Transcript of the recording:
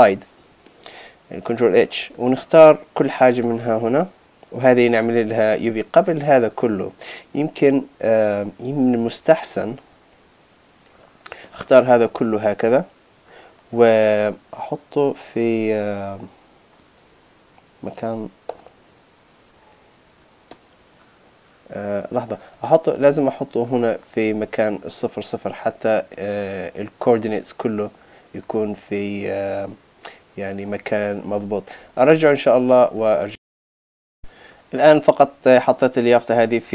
سلايد الكنترول اتش ونختار كل حاجة منها هنا، وهذه نعمل لها يوفي. قبل هذا كله يمكن من المستحسن اختار هذا كله هكذا واحطه في مكان لحظة، لازم احطه هنا في مكان 0 حتى الكوردينيتس كله يكون في يعني مكان مضبوط. ارجع ان شاء الله وارجع. الان فقط حطيت اليافطة هذه في